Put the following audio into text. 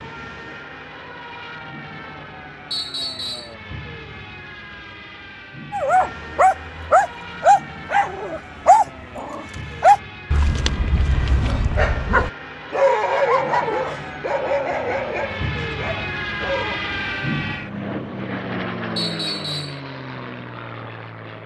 (no speech)